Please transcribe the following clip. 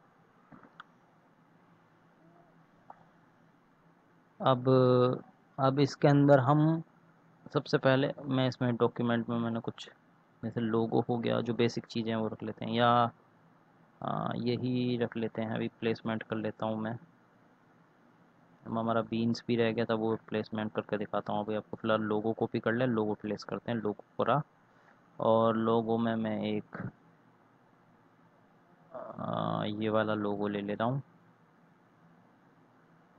अब इसके अंदर हम सबसे पहले मैं इसमें डॉक्यूमेंट में मैंने कुछ जैसे लोगो हो गया, जो बेसिक चीज़ें हैं वो रख लेते हैं, या यही रख लेते हैं। अभी प्लेसमेंट कर लेता हूँ मैं। हमारा बीन्स भी रह गया था, वो प्लेसमेंट करके दिखाता हूँ। अभी आपको फिलहाल लोगो कॉपी कर ले, लोगो प्लेस करते हैं, लोगो पूरा। और लोगो में मैं एक ये वाला लोगो ले रहा हूँ।